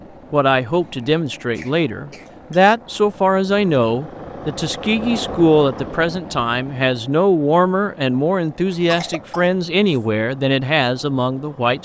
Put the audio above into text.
what I hope to demonstrate later, that, so far as I know, the Tuskegee School at the present time has no warmer and more enthusiastic friends anywhere than it has among the white